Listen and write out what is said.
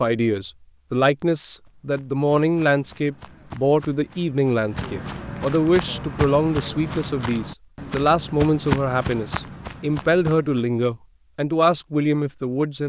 ideas. The likeness that the morning landscape bore to the evening landscape, or the wish to prolong the sweetness of these, the last moments of her happiness, impelled her to linger and to ask William if the woods and